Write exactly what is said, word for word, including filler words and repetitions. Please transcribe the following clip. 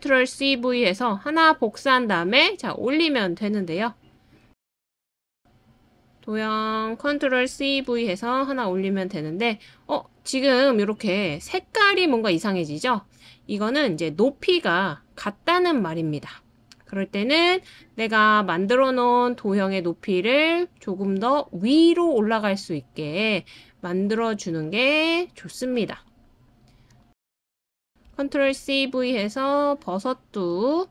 컨트롤 씨 브이 해서 하나 복사한 다음에 자 올리면 되는데요. 도형 컨트롤 씨 브이 해서 하나 올리면 되는데 어 지금 이렇게 색깔이 뭔가 이상해지죠? 이거는 이제 높이가 같다는 말입니다. 그럴 때는 내가 만들어 놓은 도형의 높이를 조금 더 위로 올라갈 수 있게 만들어 주는 게 좋습니다. 컨트롤 씨 브이 해서 버섯도